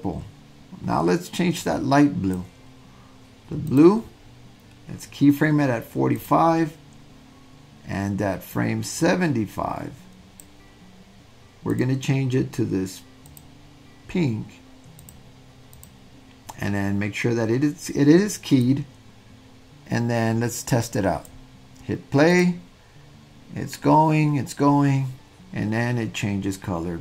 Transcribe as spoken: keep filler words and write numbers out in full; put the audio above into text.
purple. Now let's change that light blue. The blue, let's keyframe it at forty-five, and at frame seventy-five, we're going to change it to this pink, and then make sure that it is, it is keyed, and then let's test it out. Hit play, it's going, it's going, and then it changes color